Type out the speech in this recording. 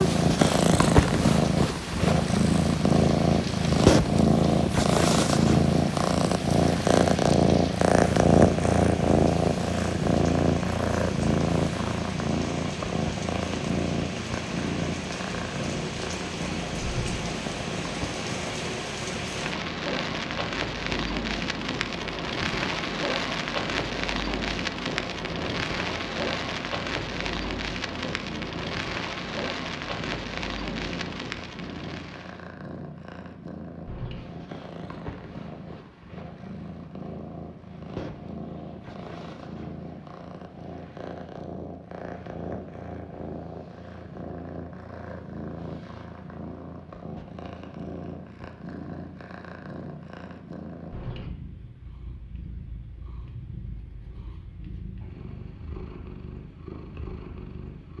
(no speech)